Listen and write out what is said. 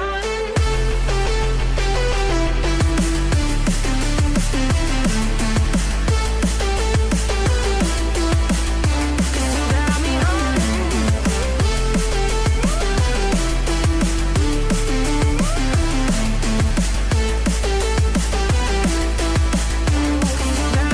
(no speech)